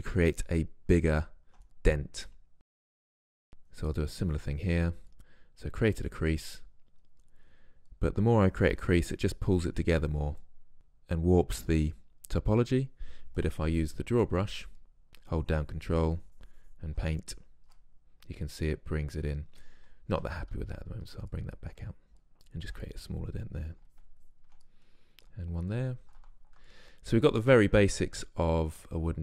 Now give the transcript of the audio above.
create a bigger dent. So I'll do a similar thing here. So created a crease, but the more I create a crease, it just pulls it together more and warps the topology. But if I use the draw brush, hold down Control and paint, you can see it brings it in. Not that happy with that at the moment, so I'll bring that back out and just create a smaller dent there and one there. So we've got the very basics of a wooden